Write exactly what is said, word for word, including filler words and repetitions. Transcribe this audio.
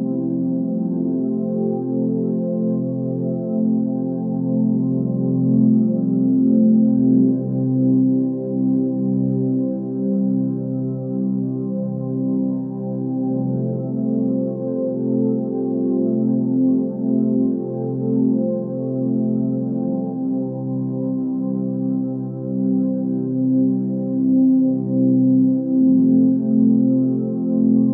(no speech)